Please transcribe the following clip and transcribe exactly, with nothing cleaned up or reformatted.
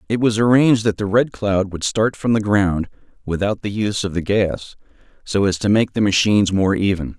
It was arranged that the red cloud would start from the ground without the use of the gas, so as to make the machines more even.